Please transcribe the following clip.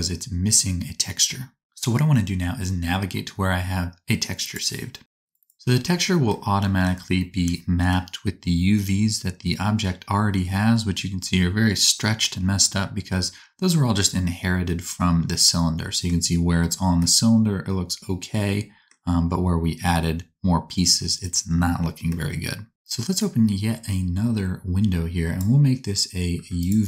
because it's missing a texture. So what I want to do now is navigate to where I have a texture saved. So the texture will automatically be mapped with the UVs that the object already has, which you can see are very stretched and messed up because those were all just inherited from the cylinder. So you can see where it's on the cylinder, it looks okay, but where we added more pieces, it's not looking very good. So let's open yet another window here, and we'll make this a UV